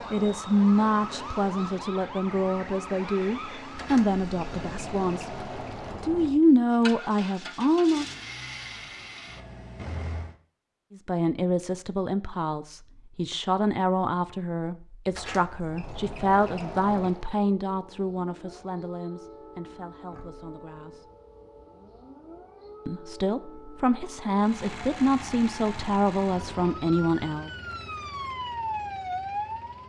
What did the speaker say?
It is much pleasanter to let them grow up as they do, and then adopt the best ones. Do you know I have almost by an irresistible impulse. He shot an arrow after her. It struck her. She felt a violent pain dart through one of her slender limbs and fell helpless on the grass. Still, from his hands it did not seem so terrible as from anyone else.